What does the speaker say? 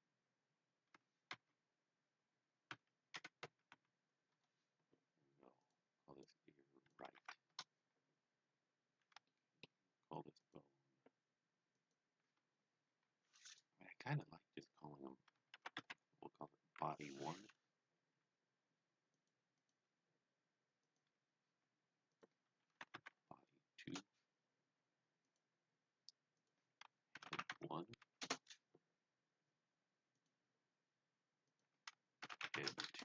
No, call this ear right. Call this bone. I kind of like just calling them, we'll call it body 1. Body 2. Head 1. Head 2.